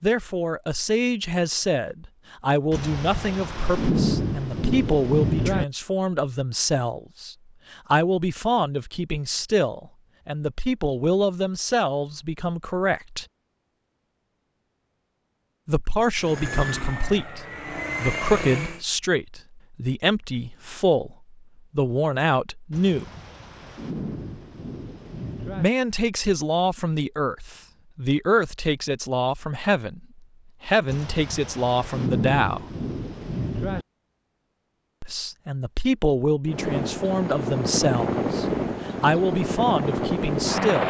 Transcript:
Therefore a sage has said, I will do nothing of purpose, and the people will be transformed of themselves. I will be fond of keeping still, and the people will of themselves become correct. The partial becomes complete, the crooked straight, the empty full, the worn out new. Man takes his law from the earth takes its law from heaven. Heaven takes its law from the Tao. And the people will be transformed of themselves. I will be fond of keeping still,